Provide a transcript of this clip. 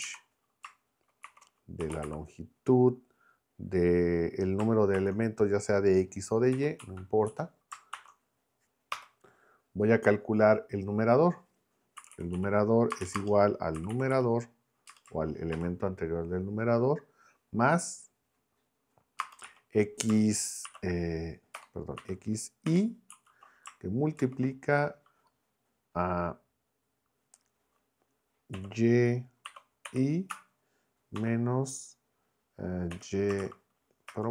de la longitud del número de elementos, ya sea de X o de Y, no importa. Voy a calcular el numerador. El numerador es igual al numerador o al elemento anterior del numerador más xi, que multiplica a yi menos y